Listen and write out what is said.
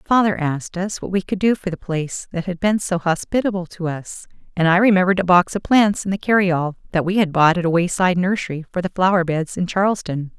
Father asked us what we could do for the place that had been so hospitable to us, and I remembered a box of plants in the carryall that we had bought at a wayside nursery for the flower beds in Charleston.